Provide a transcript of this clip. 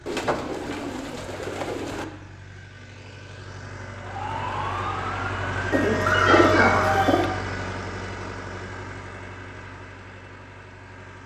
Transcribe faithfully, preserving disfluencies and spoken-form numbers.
(no speech)